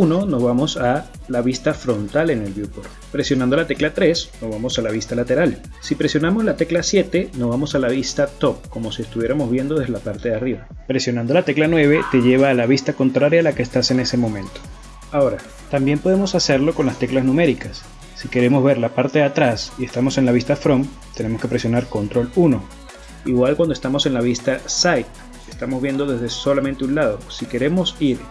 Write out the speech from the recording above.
nos vamos a la vista frontal en el viewport. Presionando la tecla 3 nos vamos a la vista lateral. Si presionamos la tecla 7 nos vamos a la vista top, como si estuviéramos viendo desde la parte de arriba. Presionando la tecla 9 te lleva a la vista contraria a la que estás en ese momento. Ahora, también podemos hacerlo con las teclas numéricas. Si queremos ver la parte de atrás y estamos en la vista front, tenemos que presionar control 1. Igual cuando estamos en la vista side, estamos viendo desde solamente un lado. Si queremos ir